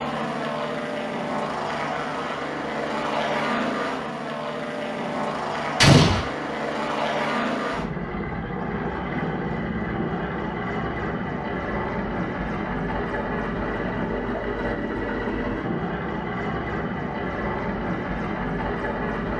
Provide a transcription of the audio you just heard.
(no speech)